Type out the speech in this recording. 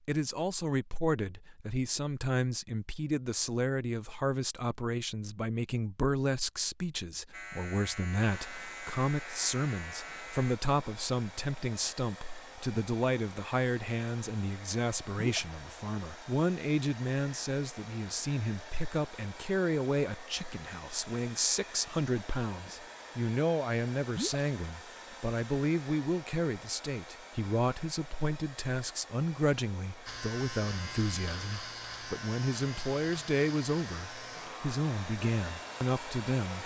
It is also reported that he sometimes impeded the celerity of harvest operations by making burlesque speeches, or worse than that, comic sermons, from the top of some tempting stump, to the delight of the hired hands and the exasperation of the farmer. One aged man says that he has seen him pick up and carry away a chicken house weighing 600 pounds. "You know I am never sanguine, but I believe we will carry the state." He wrought his appointed tasks ungrudgingly, though without enthusiasm. But when his employer's day was over, his own began. Enough to them